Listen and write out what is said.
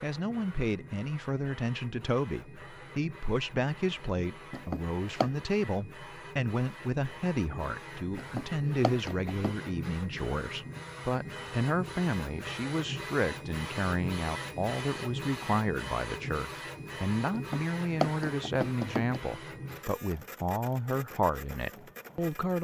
As no one paid any further attention to Toby, he pushed back his plate, arose from the table, and went with a heavy heart to attend to his regular evening chores. But in her family, she was strict in carrying out all that was required by the church, and not merely in order to set an example, but with all her heart in it. Old Cardinal